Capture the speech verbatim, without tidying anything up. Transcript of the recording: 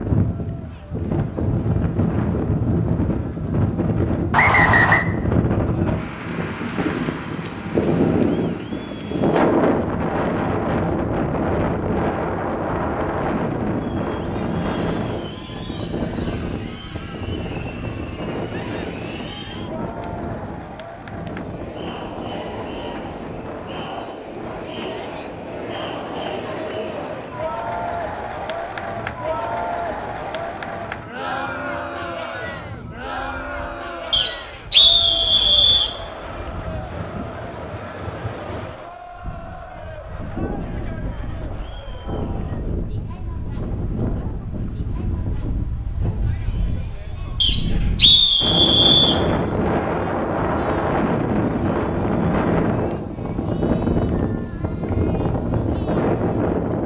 (no speech)